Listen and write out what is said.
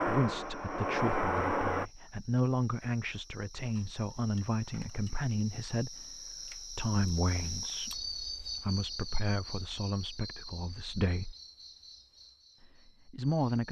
winced at the truth of the reply, and no longer anxious to retain so uninviting a companion, he said, "Time wanes. I must prepare for the solemn spectacle of this day." "Is more than a